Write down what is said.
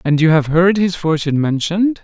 And you have heard his fortune mentioned?